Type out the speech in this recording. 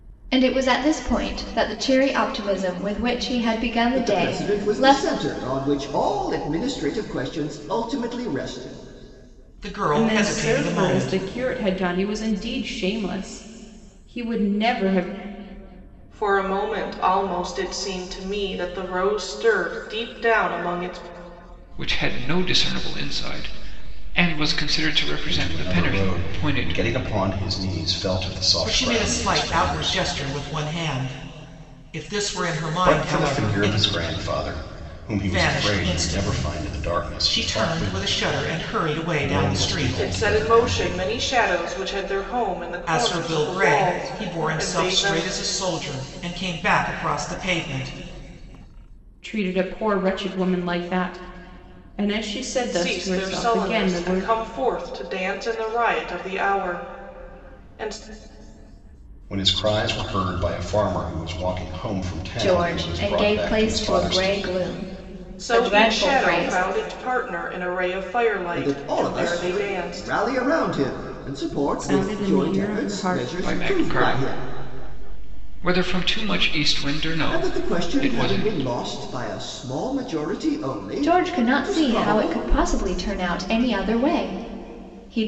And it was at this point that the cheery optimism with which he had begun the day President was the center on which all administrative questions ultimately rested. The girl hesitated a moment. As the curate had done, he was indeed shameless. He would never have... For a moment almost it seemed to me that the rose stirred deep down among its... which had no discernible inside, and was considered to represent the penitent pointed... Getting upon his knees fell to the soft... But she made a slight outward gesture with one hand. If this were in her mind, however... But for the figure of his grandfather, whom he was afraid he would never find in the darkness... She turned with a shudder and hurried away down the street. It set in motion many shadows which had their home in the corners of the walls. As for Bill Gray, he bore himself straight as a soldier and came back across the pavement. Treated a poor wretched woman like that. And as she said thus to herself again, the word... come forth to dance in the riot of the hour. And... When his cries were heard by a farmer who was walking home from town... George, and gave place to a gray gloom. So each shadow found its partner in a ray of firelight, and all of us they danced. Rally around him and support with joint efforts measures approved by him. Whether from too much east wind or no, and that the question having been lost by a small majority only... George could not see how it could possibly turn out any other way.